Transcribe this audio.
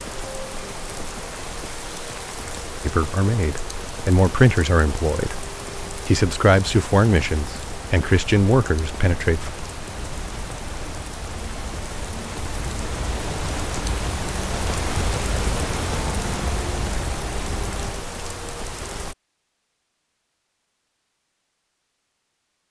are made, and more printers are employed. He subscribes to foreign missions, and Christian workers penetrate.